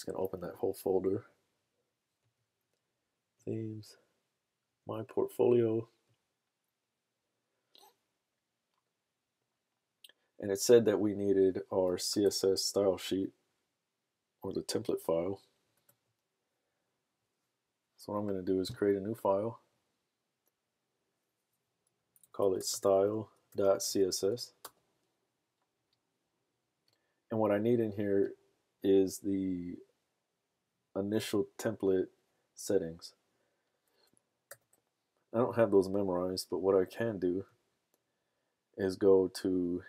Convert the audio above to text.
It's going to open that whole folder. Themes, my portfolio. And it said that we needed our CSS style sheet or the template file. So what I'm going to do is create a new file. Call it style.css. And what I need in here is the initial template settings. I don't have those memorized, but what I can do is go to